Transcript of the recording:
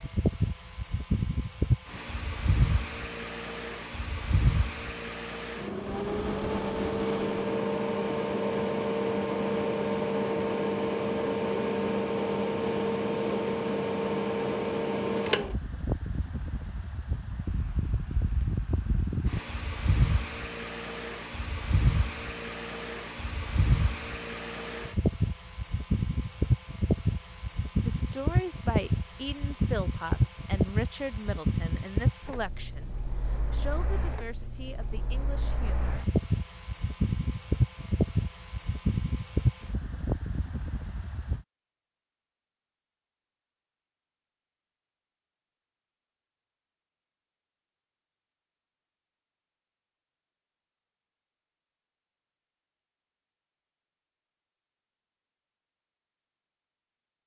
Stories by Eden Philpotts and Richard Middleton in this collection show the diversity of the English humor.